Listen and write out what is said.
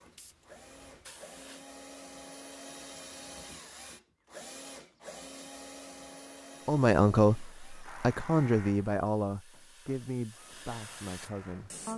O my uncle, I conjure thee by Allah, give me back my cousin.